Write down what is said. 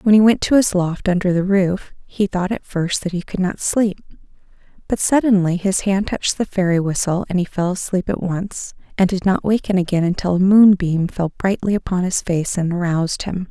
When he went to his loft under the roof, he thought at first that he could not sleep. But suddenly his hand touched the fairy whistle, and he fell asleep at once, and did not waken again until a moonbeam fell brightly upon his face and aroused him.